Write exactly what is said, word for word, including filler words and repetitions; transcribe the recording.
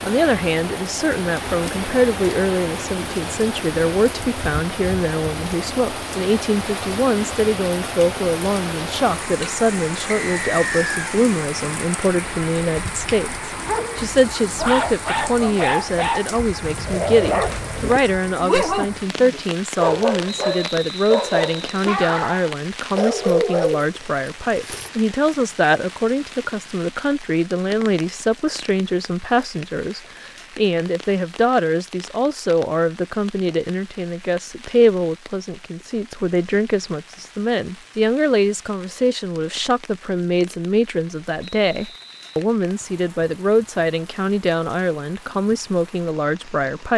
On the other hand, it is certain that from comparatively early in the seventeenth century there were to be found here and there women who smoked. In eighteen fifty-one, steady-going folk were alarmed and shocked at a sudden and short-lived outburst of bloomerism imported from the United States. She said she had smoked it for twenty years, and it always makes me giddy. The writer, in August nineteen thirteen, saw a woman seated by the roadside in County Down, Ireland, calmly smoking a large briar pipe. And he tells us that, according to the custom of the country, the landladies sup with strangers and passengers, and, if they have daughters, these also are of the company to entertain the guests at table with pleasant conceits, where they drink as much as the men. The younger lady's conversation would have shocked the prim maids and matrons of that day. A woman seated by the roadside in County Down, Ireland, calmly smoking a large briar pipe.